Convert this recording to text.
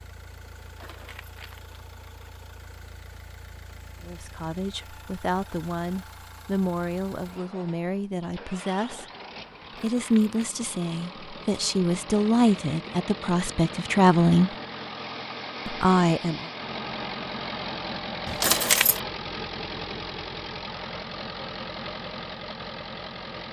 This cottage without the one memorial of little Mary that I possess. It is needless to say that she was delighted at the prospect of traveling. I am